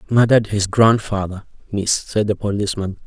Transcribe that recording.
murdered his grandfather, miss, said the policeman.